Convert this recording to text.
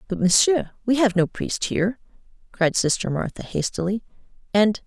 "But, monsieur, we have no priest here," cried Sister Martha hastily. "And